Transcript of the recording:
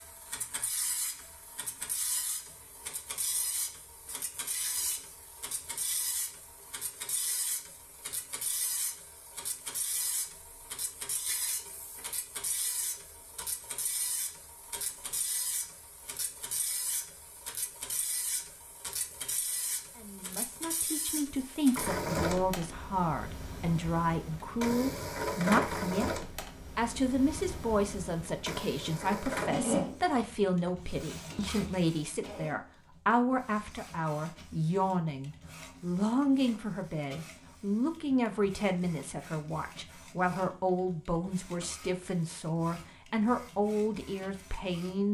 Teach me to think that the world is hard and dry and cruel, not yet. As to the Mrs. Boyces on such occasions, I profess that I feel no pity. Ancient ladies sit there, hour after hour, yawning, longing for her bed, looking every 10 minutes at her watch, while her old bones were stiff and sore, and her old ears pained